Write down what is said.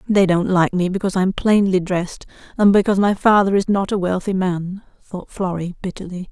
They don't like me because I'm plainly dressed, and because my father is not a wealthy man, thought Florrie bitterly.